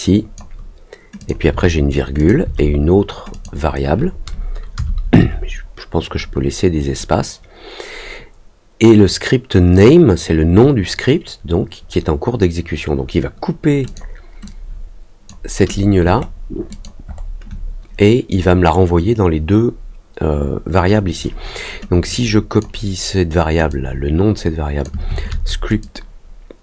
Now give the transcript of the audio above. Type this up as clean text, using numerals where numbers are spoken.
ici. Et puis après j'ai une virgule et une autre variable. Je pense que je peux laisser des espaces. Et le script name, c'est le nom du script donc qui est en cours d'exécution. Donc il va couper cette ligne-là et il va me la renvoyer dans les deux variables ici. Donc si je copie cette variable, là, le nom de cette variable, script